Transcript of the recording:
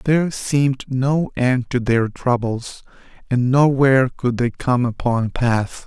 There seemed no end to their troubles, and nowhere could they come upon a path.